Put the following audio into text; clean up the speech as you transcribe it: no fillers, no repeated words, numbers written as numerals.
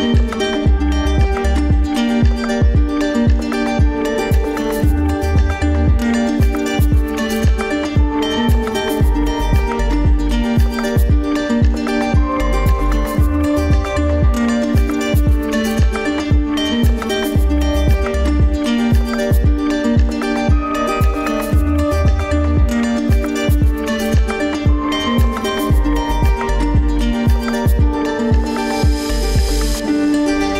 (no speech)